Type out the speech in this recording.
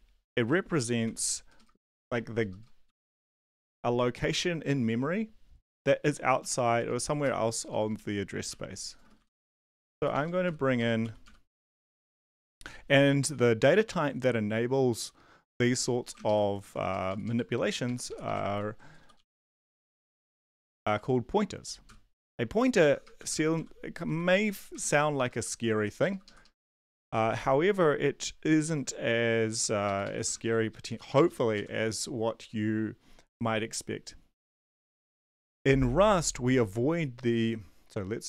it represents like a location in memory that is outside or somewhere else on the address space. So I'm going to bring in, and the data type that enables these sorts of manipulations are called pointers. A pointer may sound like a scary thing. However, it isn't as scary, hopefully, as what you might expect. In Rust, we avoid so let's